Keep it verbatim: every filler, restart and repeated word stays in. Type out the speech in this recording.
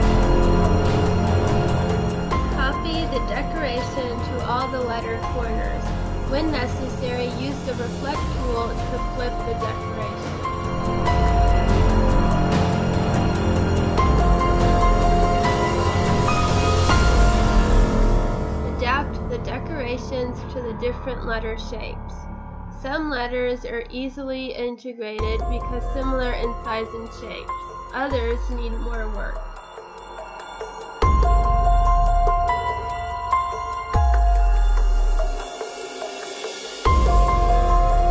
Copy the decoration to all the letter corners. When necessary, use the reflect tool to flip the decoration. Adapt the decorations to the different letter shapes. Some letters are easily integrated because similar in size and shapes. Others need more work.